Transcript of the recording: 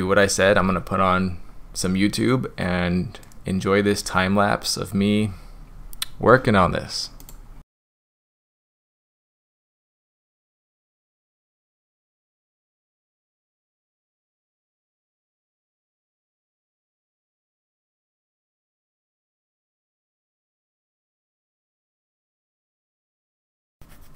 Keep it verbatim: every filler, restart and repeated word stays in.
what I said, I'm gonna put on some YouTube and enjoy this time lapse of me working on this.